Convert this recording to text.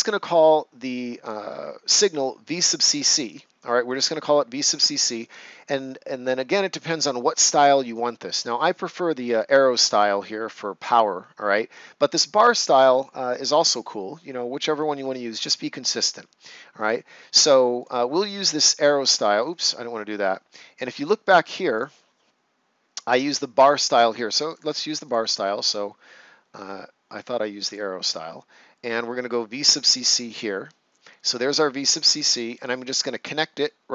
going to call the signal V sub CC. All right, we're just going to call it V sub CC, and then again, it depends on what style you want this. Now, I prefer the arrow style here for power, all right, but this bar style is also cool. You know, whichever one you want to use, just be consistent, all right. So we'll use this arrow style. Oops, I don't want to do that. And if you look back here, I use the bar style here. So let's use the bar style. So I thought I used the arrow style, and we're going to go V sub CC here. So there's our V sub CC, and I'm just going to connect it